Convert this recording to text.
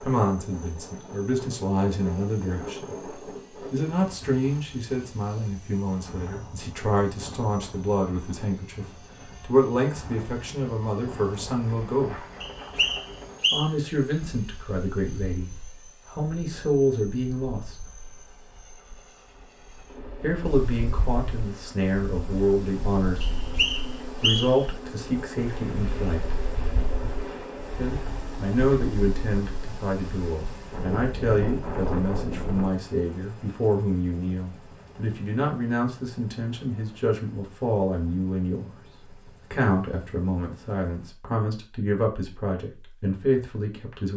"Come on," said Vincent. "Our business lies in another direction." "Is it not strange," she said, smiling, a few moments later, as he tried to staunch the blood with his handkerchief, "to what lengths the affection of a mother for her son will go?" "Ah, Monsieur Vincent," cried the great lady, "how many souls are being lost! Fearful of being caught in the snare of worldly honors, resolved to seek safety in flight. Philip, I know that you intend to fight a duel, and I tell you, as a message from my Saviour, before whom you kneel, that if you do not renounce this intention, His judgment will fall on you and yours." The count, after a moment's silence, promised to give up his project, and faithfully kept his